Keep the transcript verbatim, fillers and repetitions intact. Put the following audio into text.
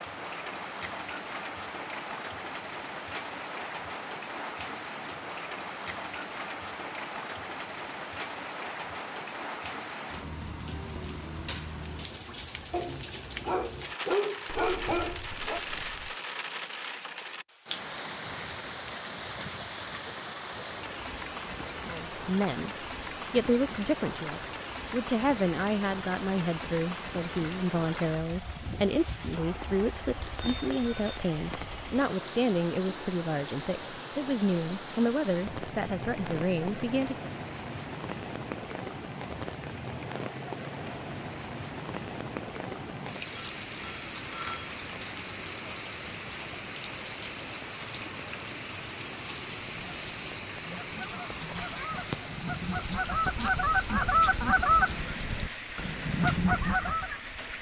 Men. Yet they looked different to us. Would to heaven I had got my head through, said he, involuntarily, and instantly through it slipped easily and without pain, notwithstanding it was pretty large and thick. It was noon, and the weather, that had threatened to rain, began to